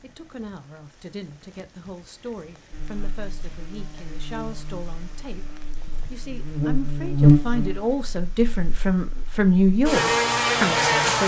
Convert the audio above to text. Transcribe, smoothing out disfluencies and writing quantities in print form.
It took an hour after dinner to get the whole story, from the first of the week in the shower stall on tape. You see, I'm afraid you'll find it all so different from New York, Frank said,